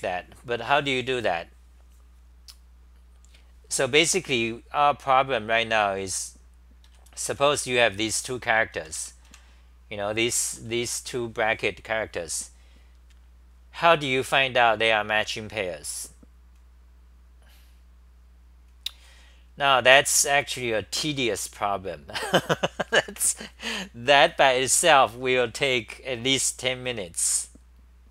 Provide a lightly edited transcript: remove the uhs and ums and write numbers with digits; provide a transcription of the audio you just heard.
that. But how do you do that? So basically our problem right now is, suppose you have these two characters, you know, these two bracket characters. How do you find out they are matching pairs? Now that's actually a tedious problem. That by itself will take at least 10 minutes.